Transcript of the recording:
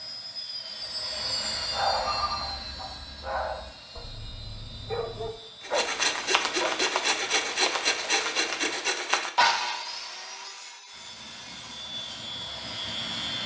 (no speech)